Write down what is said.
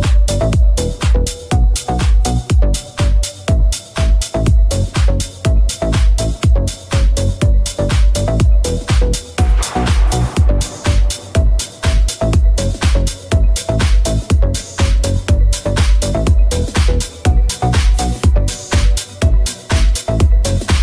(no speech)